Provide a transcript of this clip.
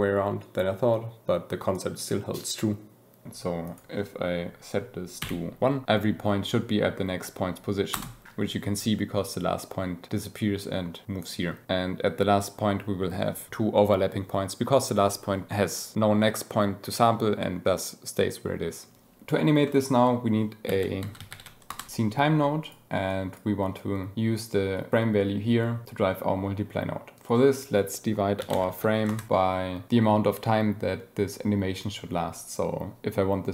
way around than I thought, but the concept still holds true. So if I set this to 1, every point should be at the next point's position, which you can see because the last point disappears and moves here. And at the last point we will have 2 overlapping points because the last point has no next point to sample and thus stays where it is. To animate this now, we need a scene time node, and we want to use the frame value here to drive our multiply node. For this, let's divide our frame by the amount of time that this animation should last. So if I want this